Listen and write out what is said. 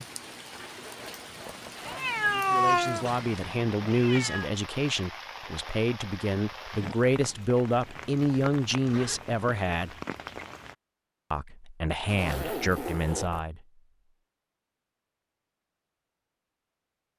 Relations lobby that handled news and education was paid to begin the greatest build-up any young genius ever had. And a hand jerked him inside.